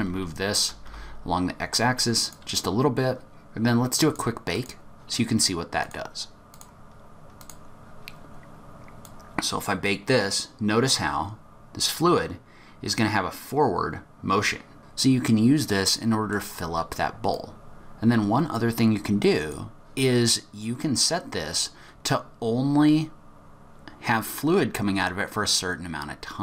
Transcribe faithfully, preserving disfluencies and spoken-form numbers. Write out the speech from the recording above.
Move this along the x-axis just a little bit, and then let's do a quick bake so you can see what that does. So if I bake this, notice how this fluid is going to have a forward motion. So you can use this in order to fill up that bowl. And then one other thing you can do is you can set this to only have fluid coming out of it for a certain amount of time.